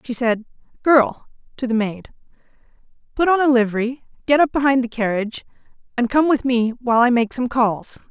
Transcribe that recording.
She said, "Girl," to the maid, "put on a livery, get up behind the carriage, and come with me while I make some calls."